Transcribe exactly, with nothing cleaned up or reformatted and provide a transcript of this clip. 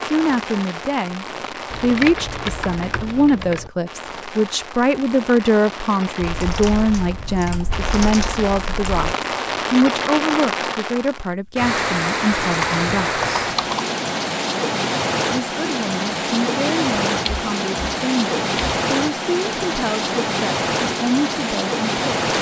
Soon after midday, they reached the summit of one of those cliffs, which, bright with the verdure of palm trees, adorn like gems the tremendous walls of the rock, and which overlooked the greater part of Gascony and part of Languedoc. This good woman seemed very willing to accommodate the strangers, who were soon compelled to accept but only to beg and pray.